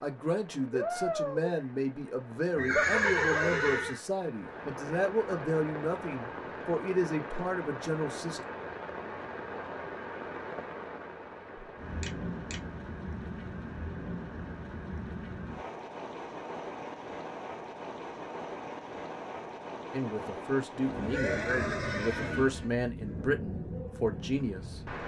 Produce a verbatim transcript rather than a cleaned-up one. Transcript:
I grant you that such a man may be a very amiable member of society, but that will avail you nothing, for it is a part of a general system. And with the first Duke in England, with the first man in Britain for genius,